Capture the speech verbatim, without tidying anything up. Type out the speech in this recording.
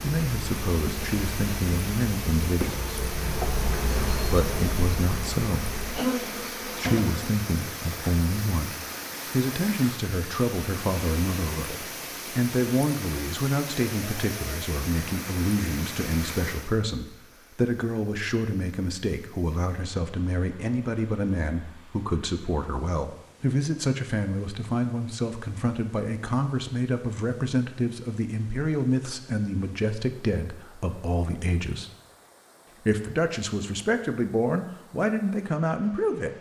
You may have supposed she was thinking of many individuals, but it was not so. She was thinking of only one. His attentions to her troubled her father and mother a little, and they warned Louise, without stating particulars or making allusions to any special person, that a girl was sure to make a mistake who allowed herself to marry anybody but a man who could support her well. To visit such a family was to find oneself confronted by a congress made up of representatives of the imperial myths and the majestic dead of all the ages. If the Duchess was respectably born, why didn't they come out and prove it?